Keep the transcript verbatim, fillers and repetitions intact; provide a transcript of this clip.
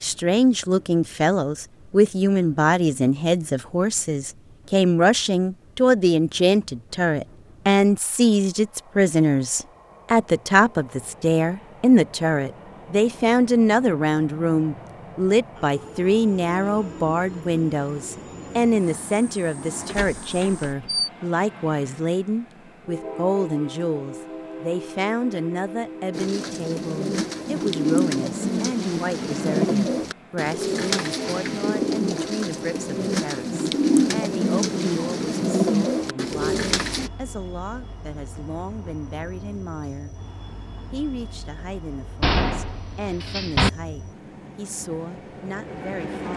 strange-looking fellows with human bodies and heads of horses came rushing toward the enchanted turret and seized its prisoners. At the top of the stair, in the turret, they found another round room, lit by three narrow barred windows, and in the center of this turret chamber, likewise laden with gold and jewels, they found another ebony table. It was ruinous and quite deserted. Grass grew in the courtyard and between the bricks of the terrace, and the open door was as soft and blotchy as a log that has long been buried in mire. He reached a height in the forest, and from this height, he saw, not very far